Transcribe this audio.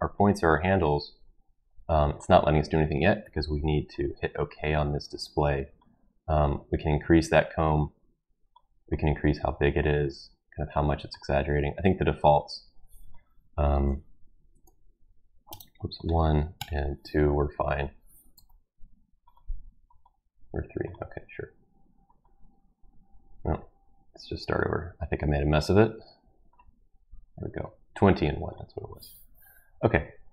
points are our handles. It's not letting us do anything yet because we need to hit OK on this display. We can increase that comb. We can increase how big it is, kind of how much it's exaggerating. I think the defaults, 1 and 2 were fine. Or 3, okay, sure. No, let's just start over. I think I made a mess of it. There we go, 20 and 1, that's what it was. Okay,